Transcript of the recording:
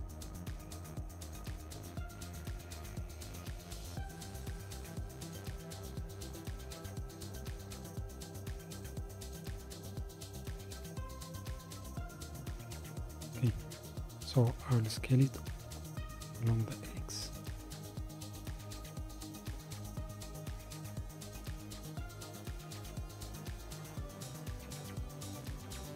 Okay, so I will scale it along the X.